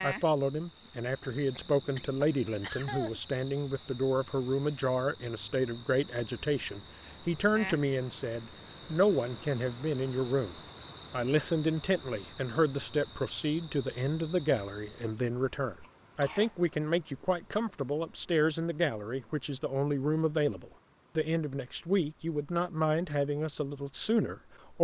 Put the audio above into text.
I followed him, and after he had spoken to Lady Linton, who was standing with the door of her room ajar in a state of great agitation, he turned to me and said, "No one can have been in your room." I listened intently and heard the step proceed to the end of the gallery and then return. "I think we can make you quite comfortable upstairs in the gallery, which is the only room available. The end of next week you would not mind having us a little sooner,